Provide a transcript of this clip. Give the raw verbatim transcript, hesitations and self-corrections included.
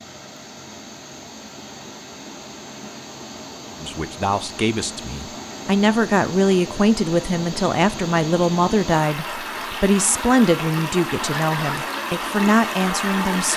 which thou gavest me. I never got really acquainted with him until after my little mother died, but he's splendid when you do get to know him. For not answering them